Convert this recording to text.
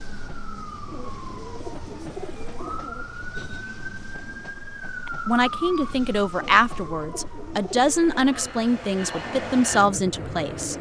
When I came to think it over afterwards, a dozen unexplained things would fit themselves into place.